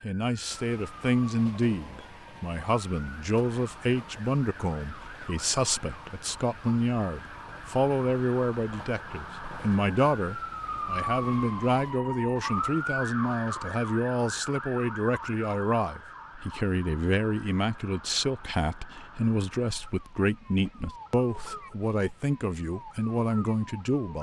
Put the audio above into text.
A nice state of things indeed. My husband, Joseph H. Bundercombe, a suspect at Scotland Yard, followed everywhere by detectives. And my daughter, I haven't been dragged over the ocean 3,000 miles to have you all slip away directly I arrive. He carried a very immaculate silk hat and was dressed with great neatness. Both what I think of you and what I'm going to do about it.